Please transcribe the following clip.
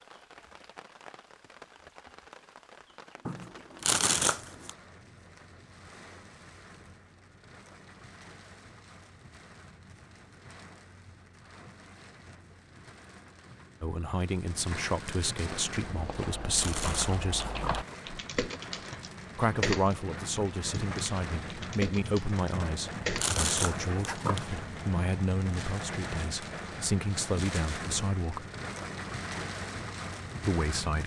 And hiding in some shop to escape a street mob that was pursued by soldiers. The crack of the rifle of the soldier sitting beside me made me open my eyes, and I saw George Murphy, whom I had known in the Broad Street days, sinking slowly down the sidewalk. The wayside